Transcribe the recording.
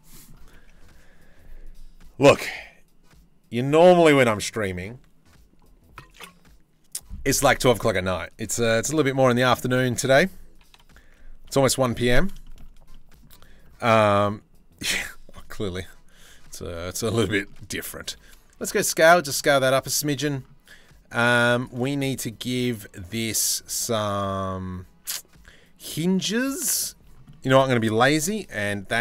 Look, normally when I'm streaming, it's like 12 o'clock at night. It's a little bit more in the afternoon today. It's almost 1 p.m. Yeah, clearly, it's a little bit different. Let's go scale. Just scale that up a smidgen. We need to give this some hinges. You know what? I'm going to be lazy and that.